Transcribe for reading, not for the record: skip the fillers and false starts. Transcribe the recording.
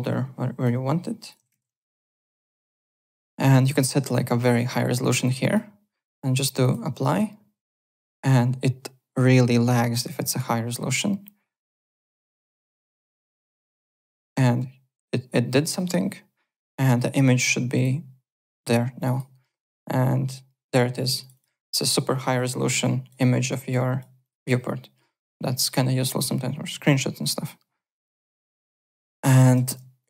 where you want it. And you can set like a very high resolution here and just do apply. And it really lags if it's a high resolution. And it did something, and the image should be there now. And there it is. It's a super high resolution image of your viewport. That's kind of useful sometimes for screenshots and stuff. And